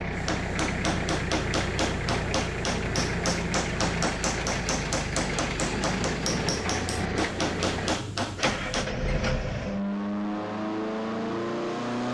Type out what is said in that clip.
(no speech)